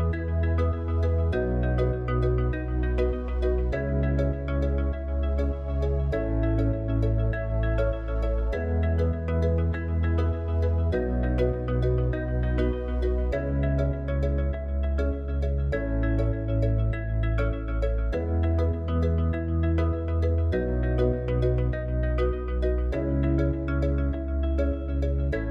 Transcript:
(no speech)